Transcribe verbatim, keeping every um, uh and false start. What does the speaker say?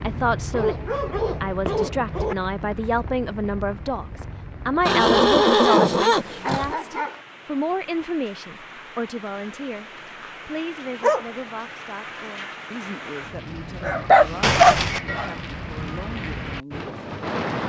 I thought slowly. I was distracted now by the yelping of a number of dogs. "Am I eligible for scholarship?" I asked. For more information or to volunteer, please visit LibriVox dot org. The reason is that Lieutenant McBride is trapped for a longer term with us.